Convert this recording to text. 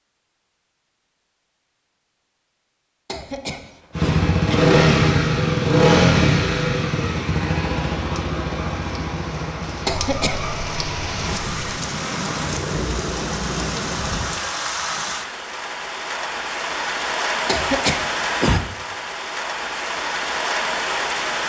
(no speech)